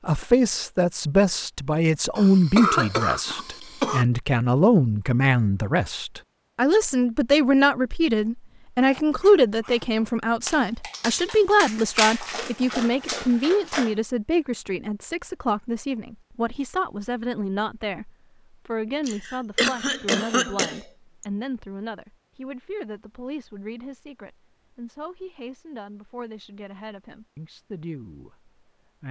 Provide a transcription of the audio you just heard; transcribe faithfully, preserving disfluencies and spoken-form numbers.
a face that's best by its own beauty dressed, and can alone command the rest. I listened, but they were not repeated, and I concluded that they came from outside. I should be glad, Lestrade, if you could make it convenient to meet us at Baker Street at six o'clock this evening. What he sought was evidently not there, for again we saw the flash through another blind, and then through another. He would fear that the police would read his secret, and so he hastened on before they should get ahead of him. Thanks the dew.